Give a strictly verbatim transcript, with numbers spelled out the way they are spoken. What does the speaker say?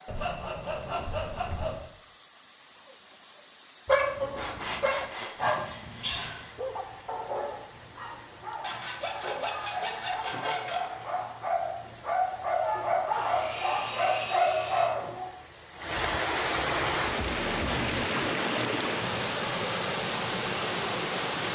(no speech)